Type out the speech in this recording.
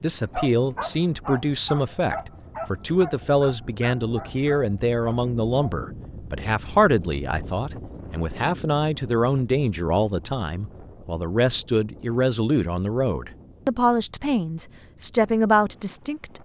This appeal seemed to produce some effect, for two of the fellows began to look here and there among the lumber, but half-heartedly, I thought, and with half an eye to their own danger all the time, while the rest stood irresolute on the road. The polished panes, stepping about distinct